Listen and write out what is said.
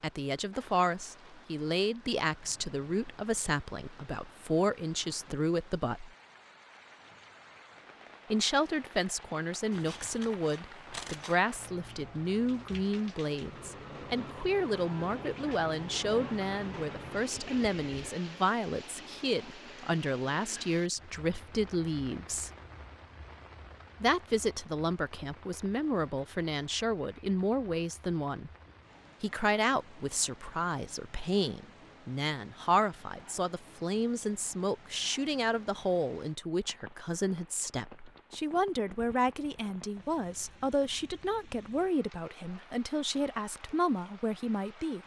At the edge of the forest, he laid the axe to the root of a sapling about 4 inches through at the butt. In sheltered fence corners and nooks in the wood, the grass lifted new green blades, and queer little Margaret Llewellyn showed Nan where the first anemones and violets hid under last year's drifted leaves. That visit to the lumber camp was memorable for Nan Sherwood in more ways than one. He cried out with surprise or pain. Nan, horrified, saw the flames and smoke shooting out of the hole into which her cousin had stepped. She wondered where Raggedy Andy was, although she did not get worried about him until she had asked Mama where he might be.